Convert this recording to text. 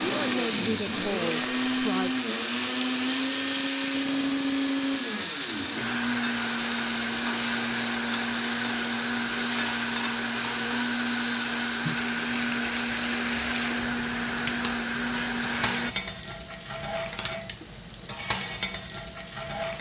One more minute more. Right.